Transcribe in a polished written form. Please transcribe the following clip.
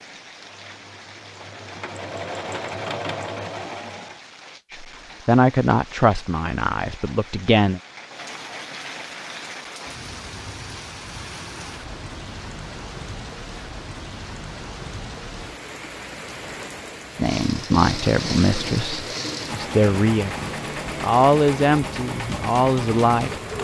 Then I could not trust mine eyes, but looked again. Name's my terrible mistress. It's their Ria. All is empty, all is alike.